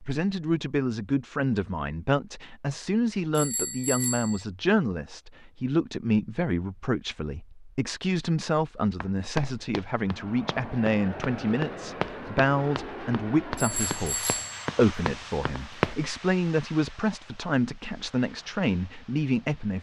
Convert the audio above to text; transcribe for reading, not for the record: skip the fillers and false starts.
presented Rouletabille as a good friend of mine, but as soon as he learnt that the young man was a journalist, he looked at me very reproachfully, excused himself under the necessity of having to reach Epinay in 20 minutes, bowed and whipped up his horse, open it for him, explaining that he was pressed for time to catch the next train, leaving Epinay